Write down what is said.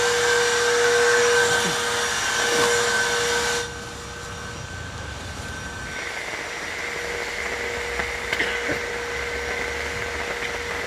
(no speech)